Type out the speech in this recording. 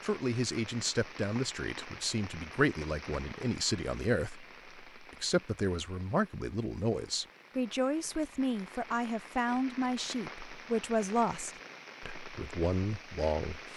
Shortly, his agent stepped down the street, which seemed to be greatly like one in any city on the earth, except that there was remarkably little noise. "Rejoice with me, for I have found my sheep, which was lost." With one long,